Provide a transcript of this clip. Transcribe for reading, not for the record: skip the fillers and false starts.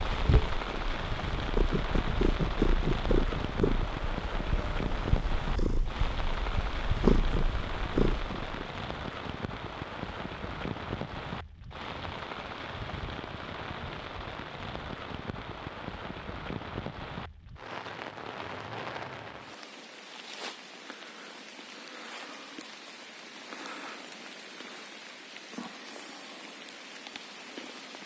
(no speech)